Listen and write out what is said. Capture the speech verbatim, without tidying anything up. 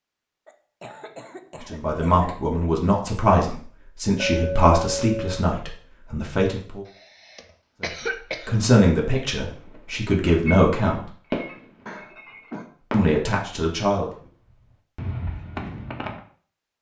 The question by the market woman was not surprising, since she had passed a sleepless night, and the fate of poor... Concerning the picture, she could give no account. Only attached to the child...